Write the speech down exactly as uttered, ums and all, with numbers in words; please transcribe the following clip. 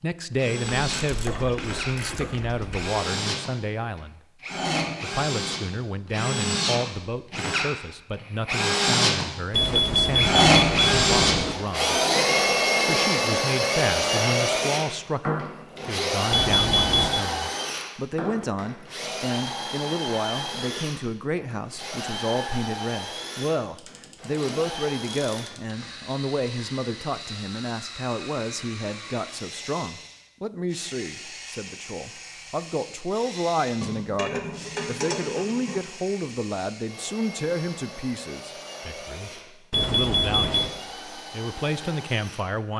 Next day, the masthead of their boat was seen sticking out of the water near Sunday Island. The pilot schooner went down and hauled the boat to the surface, but nothing was found in her except the sandbags and the bottle of rum. Her sheet was made fast, and when the squall struck her, she was gone down like a stone. But they went on, and in a little while they came to a great house, which was all painted red. Well, they were both ready to go, and on the way his mother talked to him and asked how it was he had got so strong. "Let me see," said the troll. "I've got twelve lions in a garden. If they could only get hold of the lad, they'd soon tear him to pieces." Victory. With little value. They were placed on the campfire, one